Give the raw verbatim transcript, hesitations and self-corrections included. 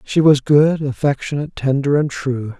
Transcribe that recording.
She was good, affectionate, tender, and true.